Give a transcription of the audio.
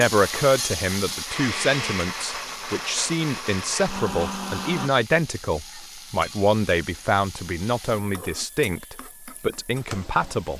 never occurred to him that the two sentiments, which seemed inseparable and even identical, might one day be found to be not only distinct, but incompatible.